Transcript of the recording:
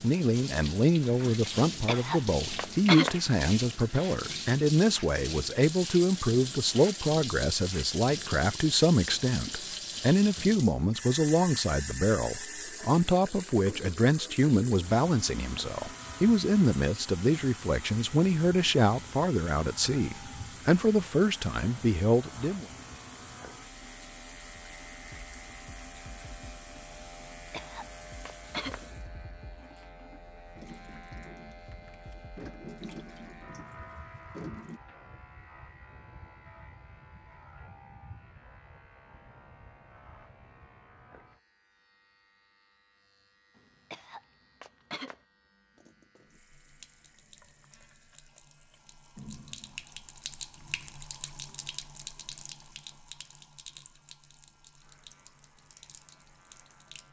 Kneeling and leaning over the front part of the boat, he used his hands as propellers, and in this way was able to improve the slow progress of his light craft to some extent, and in a few moments was alongside the barrel, on top of which a drenched human was balancing himself. He was in the midst of these reflections when he heard a shout farther out at sea, and for the first time beheld dimly.